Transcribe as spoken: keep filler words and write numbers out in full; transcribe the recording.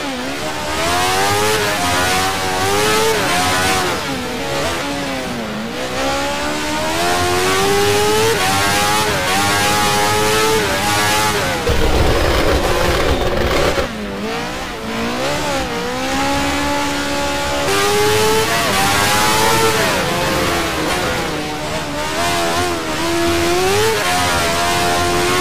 (no speech)